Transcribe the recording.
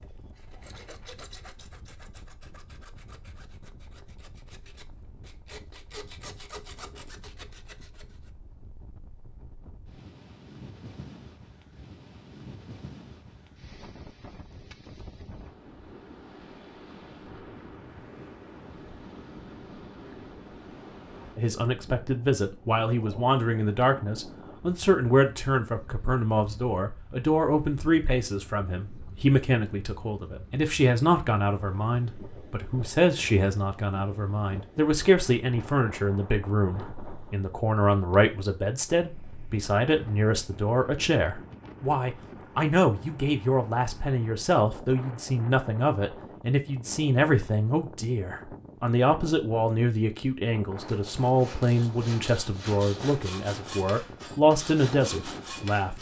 His unexpected visit, while he was wandering in the darkness, uncertain where to turn from Kapernaum's door, a door opened 3 paces from him. He mechanically took hold of it. And if she has not gone out of her mind... But who says she has not gone out of her mind? There was scarcely any furniture in the big room. In the corner on the right was a bedstead. Beside it, nearest the door, a chair. Why, I know, you gave your last penny yourself, though you'd seen nothing of it, and if you'd seen everything, oh dear. On the opposite wall near the acute angle stood a small, plain wooden chest of drawers looking, as it were, lost in a desert, laughed,